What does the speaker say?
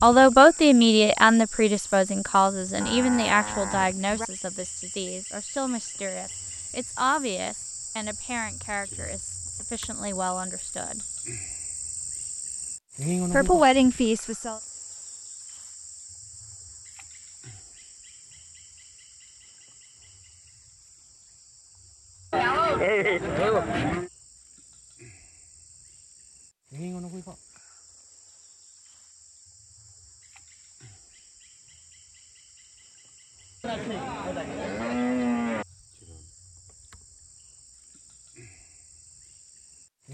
Although both the immediate and the predisposing causes and even the actual diagnosis of this disease are still mysterious, its obvious and apparent character is sufficiently well understood. Purple Wedding Feast was celebrated.